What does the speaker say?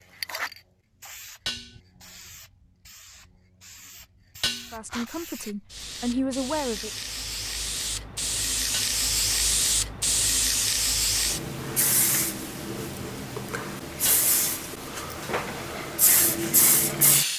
Fast and comforting, and he was aware of it.